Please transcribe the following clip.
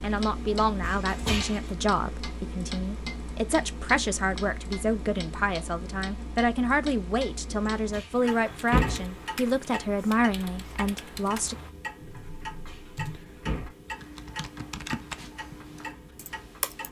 And I'll not be long now without finishing up the job, he continued. It's such precious hard work to be so good and pious all the time, that I can hardly wait till matters are fully ripe for action. He looked at her admiringly, and lost...